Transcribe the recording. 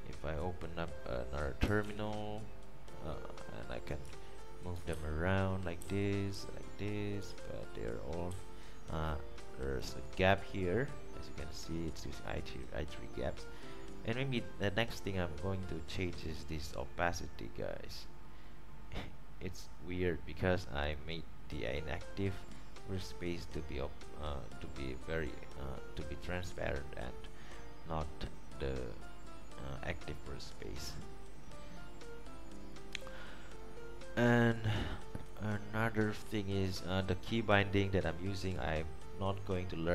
if I open up another terminal and I can move them around like this, but they're all there's a gap here. As you can see, it's these I3 gaps. And maybe the next thing I'm going to change is this opacity, guys. It's weird because I made the inactive workspace to be transparent and not the active workspace. And another thing is the key binding that I'm using. I'm not going to learn